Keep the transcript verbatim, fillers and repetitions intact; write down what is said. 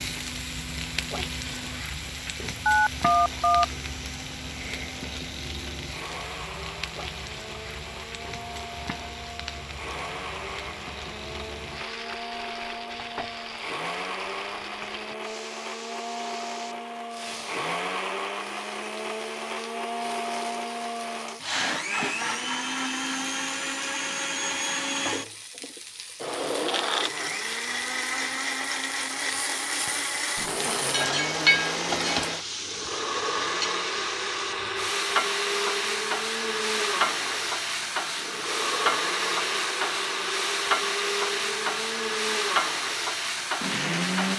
(no speech)